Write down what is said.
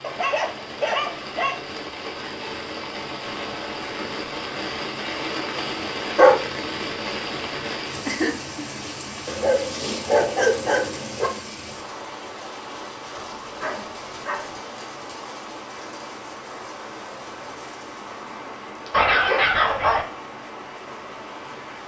(no speech)